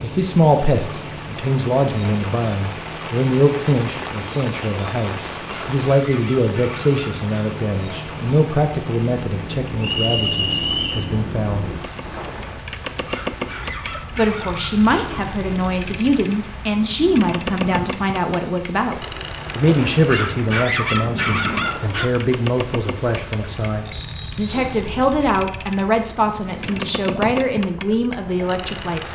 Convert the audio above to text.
If this small pest obtains lodgment in the barn, or in the oak finish or furniture of a house, it is likely to do a vexatious amount of damage, and no practical method of checking its ravages has been found. But of course she might have heard a noise if you didn't, and she might have come down to find out what it was about. It made me shiver to see them rush at the monster and tear big mouthfuls of flesh from its side. The detective held it out, and the red spots on it seemed to show brighter in the gleam of the electric lights